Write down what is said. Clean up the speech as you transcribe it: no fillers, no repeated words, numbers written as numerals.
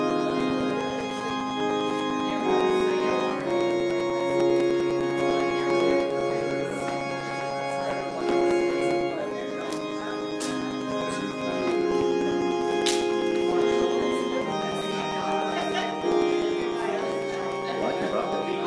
(no speech)